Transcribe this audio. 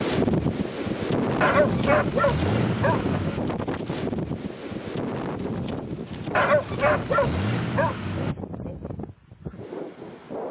(no speech)